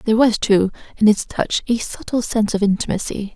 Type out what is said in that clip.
There was, too, in its touch a subtle sense of intimacy.